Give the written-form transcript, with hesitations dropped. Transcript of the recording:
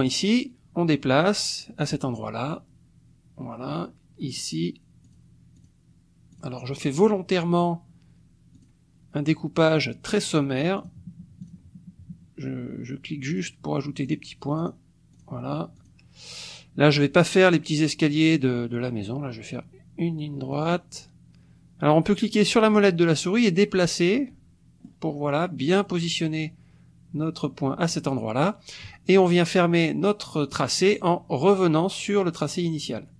Ici, on déplace à cet endroit-là, voilà, ici. Alors je fais volontairement un découpage très sommaire, je clique juste pour ajouter des petits points, voilà. Là je vais pas faire les petits escaliers de la maison, là je vais faire une ligne droite. Alors on peut cliquer sur la molette de la souris et déplacer, pour voilà, bien positionner notre point à cet endroit-là, et on vient fermer notre tracé en revenant sur le tracé initial.